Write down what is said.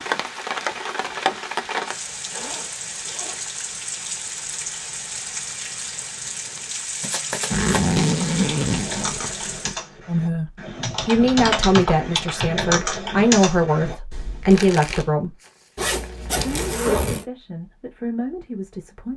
You need not tell me that, Mr. Stanford. I know her worth. And he left the room. But for a moment he was disappointed.